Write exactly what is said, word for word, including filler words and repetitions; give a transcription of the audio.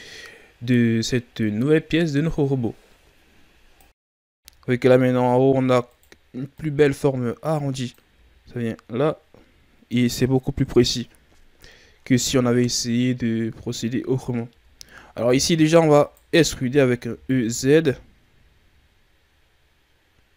de cette nouvelle pièce de notre robot. Vous voyez que là maintenant en haut on a une plus belle forme arrondie. Ça vient là et c'est beaucoup plus précis que si on avait essayé de procéder autrement. Alors ici déjà on va extruder avec un E Z.